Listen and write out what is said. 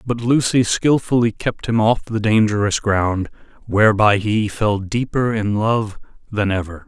but Lucy skillfully kept him off the dangerous ground, whereby he fell deeper in love than ever.